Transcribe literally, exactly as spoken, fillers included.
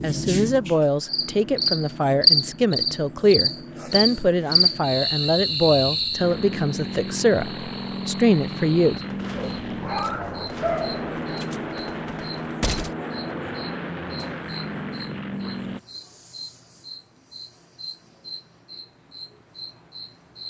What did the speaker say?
As soon as it boils, take it from the fire and skim it till clear. Then put it on the fire and let it boil till it becomes a thick syrup. Strain it for use.